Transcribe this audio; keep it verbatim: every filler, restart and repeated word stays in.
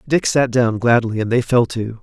Dick sat down gladly and they fell to.